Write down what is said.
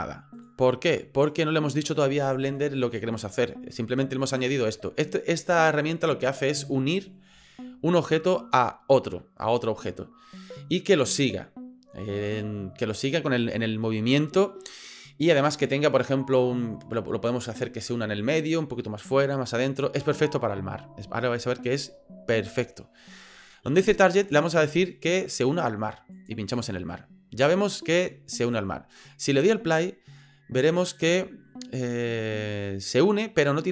nada. ¿Por qué? Porque no le hemos dicho todavía a Blender lo que queremos hacer. Simplemente le hemos añadido esto. Esta herramienta lo que hace es unir un objeto a otro objeto. Y que lo siga. Que lo siga en el movimiento. Y además que tenga, por ejemplo, lo podemos hacer que se una en el medio, un poquito más fuera, más adentro. Es perfecto para el mar. Ahora vais a ver que es perfecto. Donde dice Target, le vamos a decir que se una al mar. Y pinchamos en el mar. Ya vemos que se une al mar. Si le doy al play, veremos que se une, pero no tiene